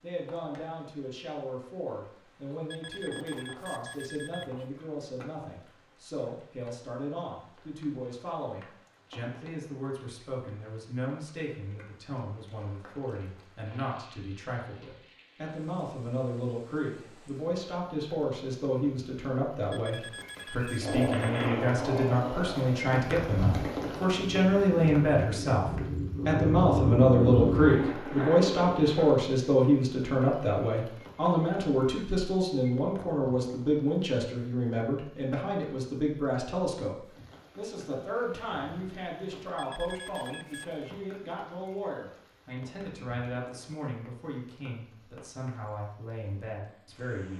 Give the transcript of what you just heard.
They had gone down to a shallower ford, and when they two had waded across, they said nothing, and the girl said nothing. So Hale started on, the two boys following. Gently as the words were spoken, there was no mistaking that the tone was one of authority, and not to be trifled with. At the mouth of another little creek, the boy stopped his horse as though he was to turn up that way. Strictly speaking, Lady Augusta did not personally try to get them up, for she generally lay in bed herself. At the mouth of another little creek, the boy stopped his horse as though he was to turn up that way. On the mantel were 2 pistols, and in one corner was the big Winchester, he remembered, and behind it was the big brass telescope. This is the 3rd time you've had this trial postponed because you ain't got no lawyer. I intended to write it out this morning before you came, but somehow I lay in bed. It's very weak.